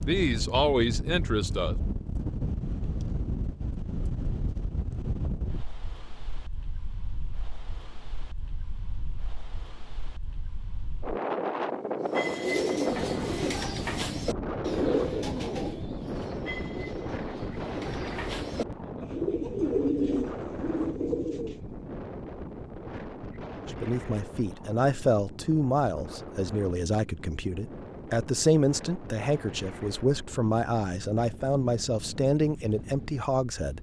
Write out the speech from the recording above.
These always interest us. Beneath my feet, and I fell 2 miles, as nearly as I could compute it. At the same instant, the handkerchief was whisked from my eyes, and I found myself standing in an empty hogshead,